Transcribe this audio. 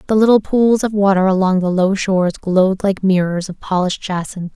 The little pools of water along the low shores glowed like mirrors of polished jacinth,